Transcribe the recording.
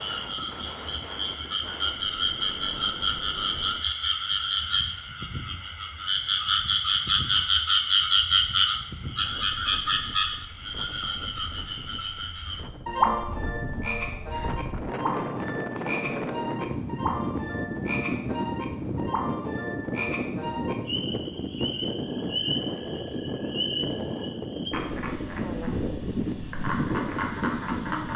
(no speech)